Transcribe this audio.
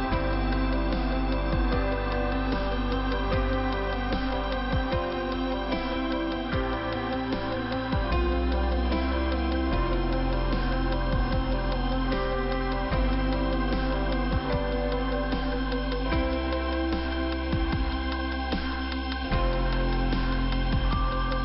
(no speech)